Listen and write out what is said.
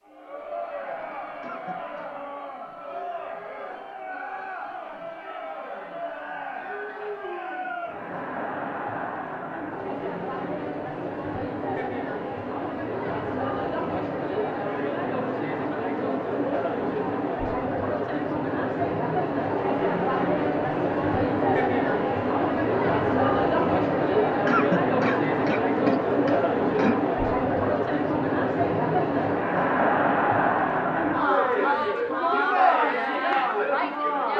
(no speech)